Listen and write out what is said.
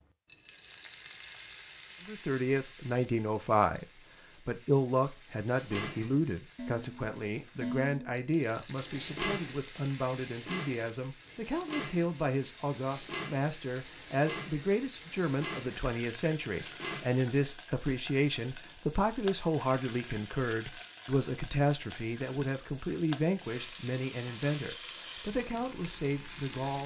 December 30th, 1905. But ill luck had not been eluded. Consequently, the grand idea must be supported with unbounded enthusiasm. The Count was hailed by his august master as the greatest German of the 20th century, and in this appreciation the populace wholeheartedly concurred. It was a catastrophe that would have completely vanquished many an inventor, but the Count was saved the gall